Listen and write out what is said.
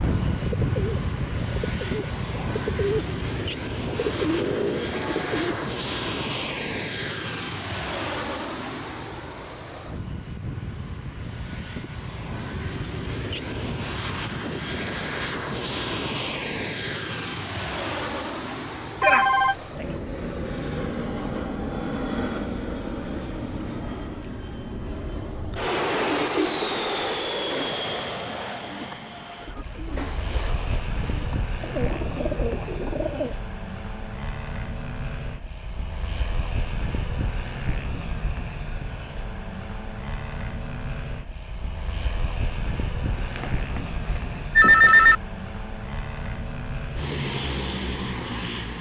(no speech)